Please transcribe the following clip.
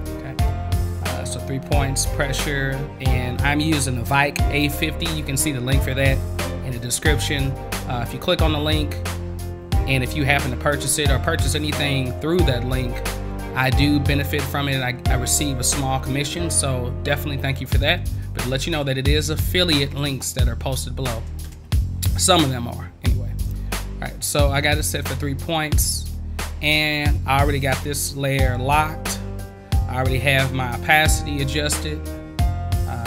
Okay, so 3 points, pressure, and I'm using the Vike A50. You can see the link for that in the description. If you click on the link, and if you happen to purchase it or purchase anything through that link, I do benefit from it. I receive a small commission, so definitely thank you for that. But to let you know that it is affiliate links that are posted below. Some of them are, anyway. All right, so I got it set for 3 points, and I already got this layer locked. I already have my opacity adjusted.